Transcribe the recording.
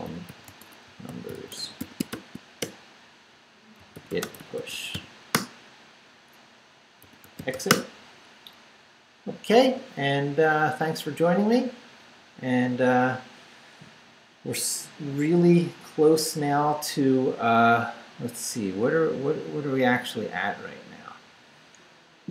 numbers, hit push, exit. Okay, and thanks for joining me, and we're really close now to let's see, what are we actually at right now?